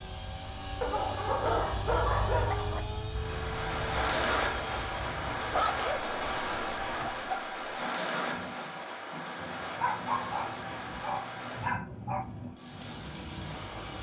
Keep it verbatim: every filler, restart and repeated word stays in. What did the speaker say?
(no speech)